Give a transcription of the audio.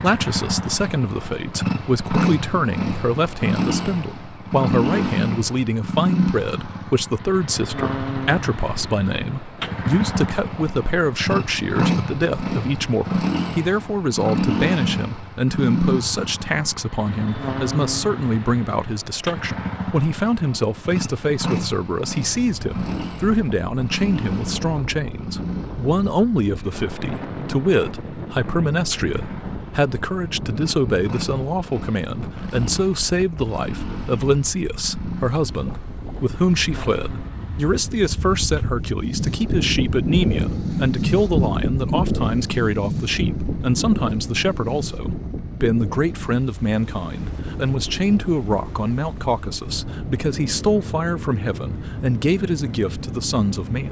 Lachesis, the second of the Fates, was quickly turning with her left hand the spindle, while her right hand was leading a fine thread which the third sister, Atropos by name, used to cut with a pair of sharp shears at the death of each mortal. He therefore resolved to banish him and to impose such tasks upon him as must certainly bring about his destruction. When he found himself face to face with Cerberus, he seized him, threw him down, and chained him with strong chains. One only of the 50, to wit, Hypermnestra, had the courage to disobey this unlawful command, and so saved the life of Lynceus, her husband, with whom she fled. Eurystheus first set Hercules to keep his sheep at Nemea, and to kill the lion that ofttimes carried off the sheep, and sometimes the shepherd also, been the great friend of mankind, and was chained to a rock on Mount Caucasus, because he stole fire from heaven and gave it as a gift to the sons of man.